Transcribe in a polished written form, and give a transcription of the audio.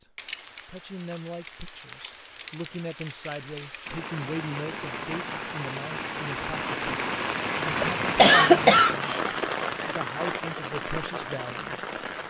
touching them like pictures, looking at them sideways, taking weighty notes of dates in his pocketbook, and contemplating their workings with a high sense of their precious value.